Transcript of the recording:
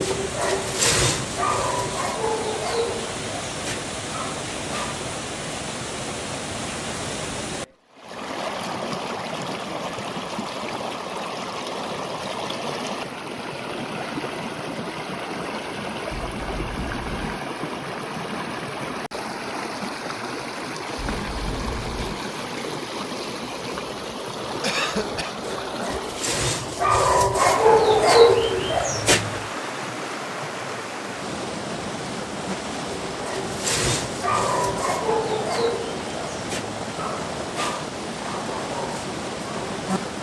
(no speech)